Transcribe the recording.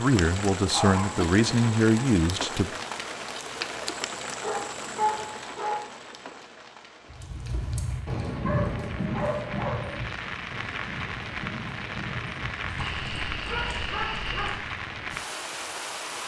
The reader will discern that the reasoning here used to